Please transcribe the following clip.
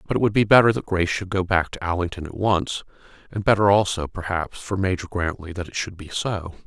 But it would be better that Grace should go back to Allington at once, and better also, perhaps, for Major Grantley that it should be so.